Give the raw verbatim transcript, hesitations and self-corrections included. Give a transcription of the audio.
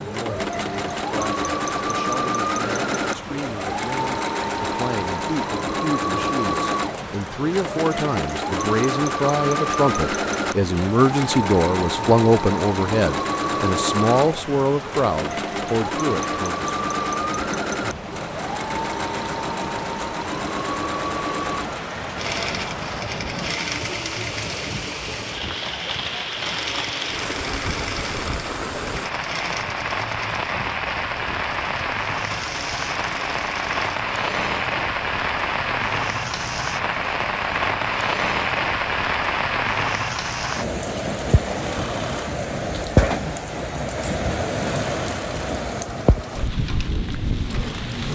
More is plastic. The shouting of men, the screaming of women, the clang and beep of huge machines. And three or four times the brazen cry of a trumpet as an emergency door was flung open overhead, and a small swirl of crowd poured through it toward the street.